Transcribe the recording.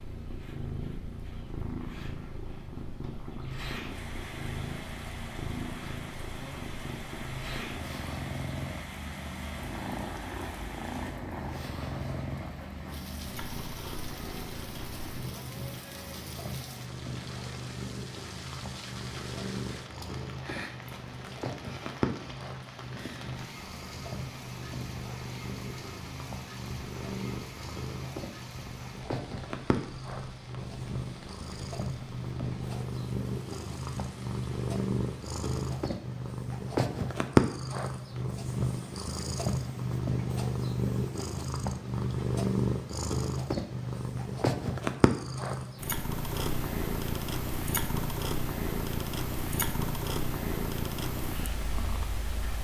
(no speech)